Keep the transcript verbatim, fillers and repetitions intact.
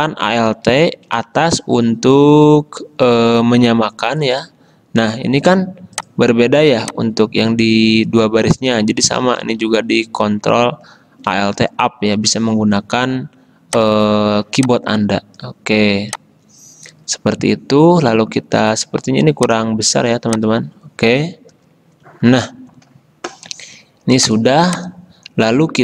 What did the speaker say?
A L T atas untuk e, menyamakan ya. Nah ini kan berbeda ya untuk yang di dua barisnya, jadi sama ini juga di kontrol A L T up ya, bisa menggunakan e, keyboard Anda. Oke, seperti itu. Lalu kita sepertinya ini kurang besar ya teman-teman. Oke, nah ini sudah. Lalu kita